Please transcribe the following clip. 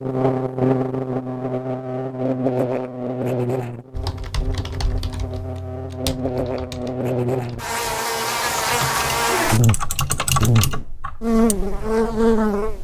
(no speech)